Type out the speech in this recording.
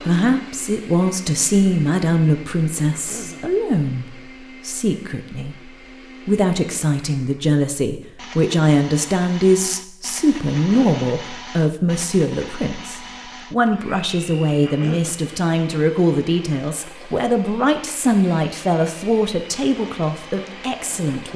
Perhaps it was to see Madame la Princesse alone, secretly, without exciting the jealousy, which I understand is supernormal, of Monsieur le Prince. One brushes away the mist of time to recall the details, where the bright sunlight fell athwart a tablecloth of excellent